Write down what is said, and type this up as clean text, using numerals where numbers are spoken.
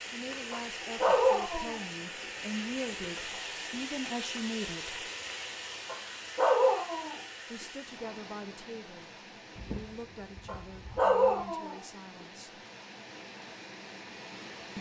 She made a last effort to repel me, and yielded, even as she made it. We stood together by the table. We looked at each other in momentary silence.